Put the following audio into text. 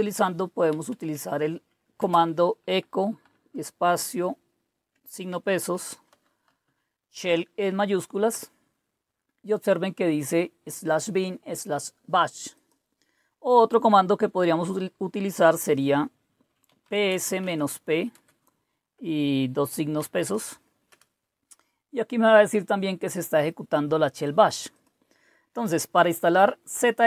Podemos utilizar el comando echo espacio signo pesos shell en mayúsculas y observen que dice /bin/bash. Otro comando que podríamos utilizar sería ps-p y 2 signos pesos. Y aquí me va a decir también que se está ejecutando la shell bash. Entonces, para instalar ZSH